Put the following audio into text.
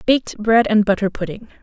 Baked bread and butter pudding.